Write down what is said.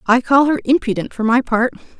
I call her impudent for my part.